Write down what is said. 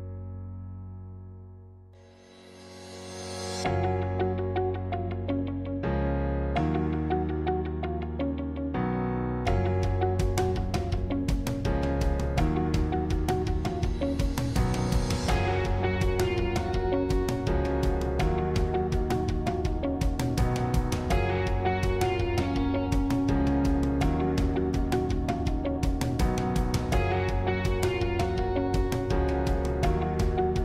(no speech)